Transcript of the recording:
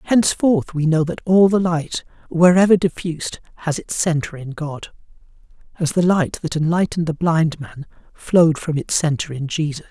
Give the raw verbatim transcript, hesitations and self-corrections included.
Henceforth we know that all the light, wherever diffused, has its centre in God, as the light that enlightened the blind man flowed from its centre in Jesus.